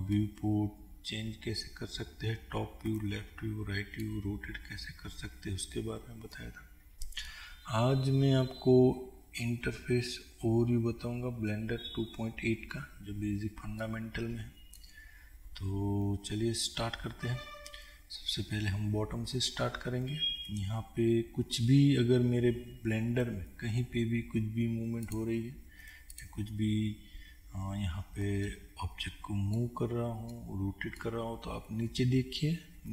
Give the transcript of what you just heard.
View port change कैसे कर सकते हैं, top view, left view, right view, rotate कैसे कर सकते हैं, उसके बारे में बताया था। आज मैं आपको इंटरफेस ओवरव्यू बताऊंगा ब्लेंडर 2.8 का, जो बेसिक फंडामेंटल में है। तो चलिए स्टार्ट करते हैं। सबसे पहले हम बॉटम से स्टार्ट करेंगे। यहाँ पे कुछ भी अगर मेरे ब्लेंडर में कहीं पे भी कुछ भी मूवमेंट हो रही है या कुछ भी यहाँ पे ऑब्जेक्ट को मूव कर रहा हूँ, रोटेट कर रहा हूँ, तो आप नीचे देखिए